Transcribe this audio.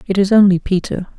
It is only Peter.